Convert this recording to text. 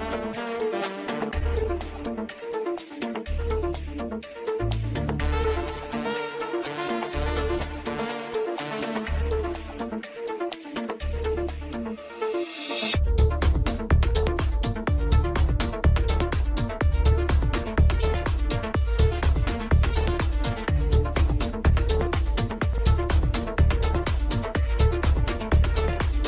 (no speech)